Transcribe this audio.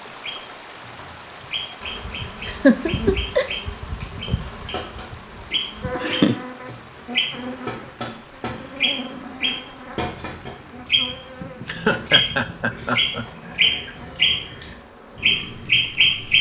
(no speech)